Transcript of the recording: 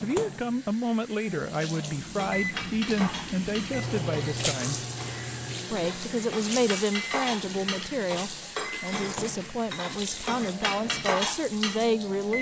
If you had come a moment later, I would be fried, eaten, and digested by this time." Braked because it was made of infrangible material, and his disappointment was counterbalanced by a certain vague relief.